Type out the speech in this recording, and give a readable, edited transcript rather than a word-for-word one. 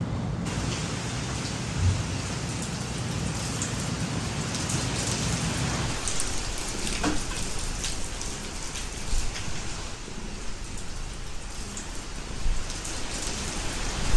(no speech)